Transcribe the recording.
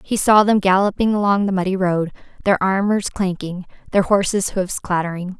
He saw them galloping along the muddy road, their armors clanking, their horses' hoofs clattering.